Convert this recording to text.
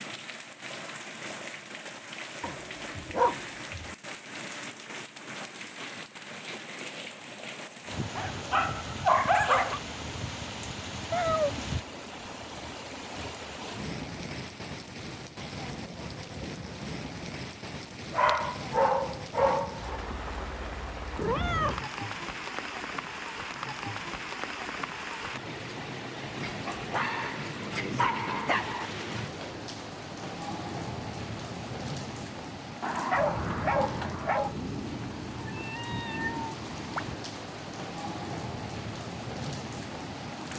(no speech)